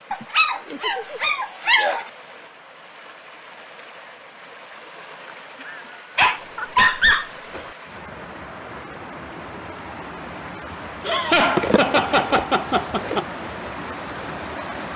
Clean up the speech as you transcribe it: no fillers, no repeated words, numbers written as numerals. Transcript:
Yeah.